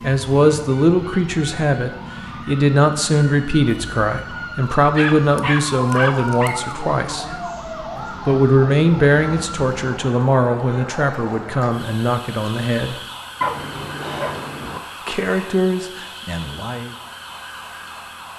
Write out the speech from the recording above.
As was the little creature's habit, it did not soon repeat its cry, and probably would not do so more than once or twice, but would remain bearing its torture till the morrow, when the trapper would come and knock it on the head. Characters and life.